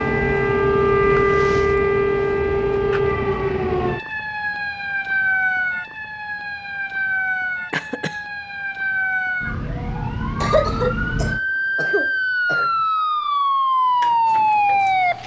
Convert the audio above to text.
(no speech)